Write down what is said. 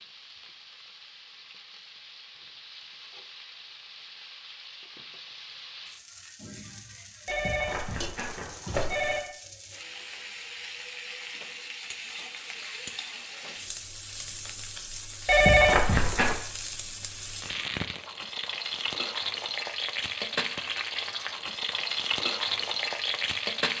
(no speech)